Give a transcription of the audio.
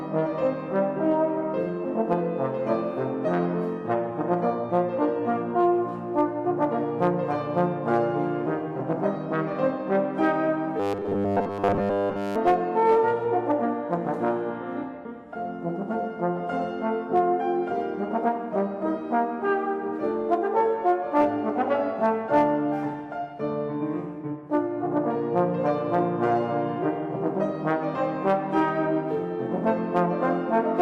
(no speech)